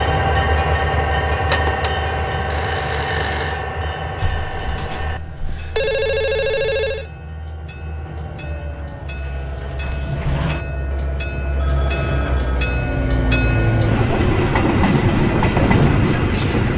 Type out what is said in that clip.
(no speech)